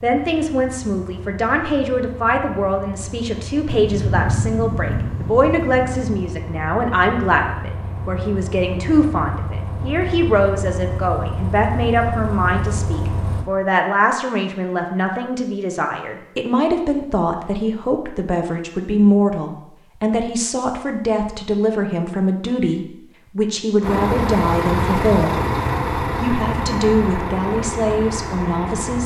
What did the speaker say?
Then things went smoothly, for Don Pedro defied the world in a speech of 2 pages without a single break. The boy neglects his music now, and I'm glad of it, where he was getting too fond of it. Here he rose as if going, and Beth made up her mind to speak, for that last arrangement left nothing to be desired. It might have been thought that he hoped the beverage would be mortal, and that he sought for death to deliver him from a duty which he would rather die than fulfill. You have to do with galley slaves or novices